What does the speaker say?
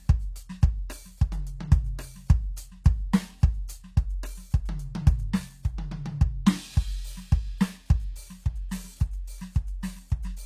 (no speech)